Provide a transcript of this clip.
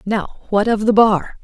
Now, what of the bar?